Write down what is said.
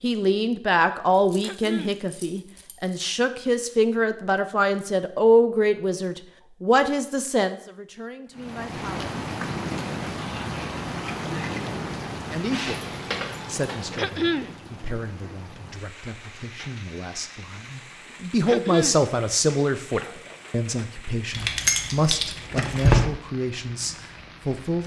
He leaned back, all weak and hiccupy, and shook his finger at the butterfly and said, "Oh, great wizard, what is the sense of returning to me my power?" "And equal," said Mr. Wren, comparing the want of direct application in the last line. "Behold myself on a similar footing. Man's occupation must, like natural creations, fulfill